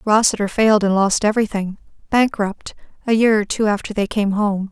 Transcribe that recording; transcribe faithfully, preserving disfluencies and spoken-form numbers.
Rossiter failed and lost everything, bankrupt, a year or two after they came home.